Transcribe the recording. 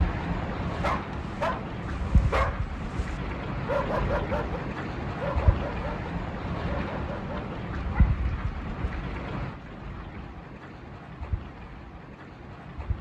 (no speech)